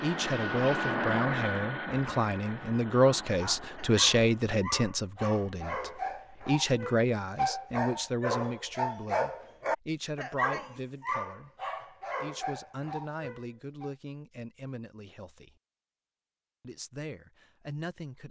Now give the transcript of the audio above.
Each had a wealth of brown hair, inclining, in the girl's case, to a shade that had tints of gold in it. Each had gray eyes, in which there was a mixture of blue. Each had a bright, vivid color. Each was undeniably good-looking and eminently healthy. But it's there, and nothing could